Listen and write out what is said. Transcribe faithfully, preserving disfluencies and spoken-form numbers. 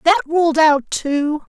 That ruled out two.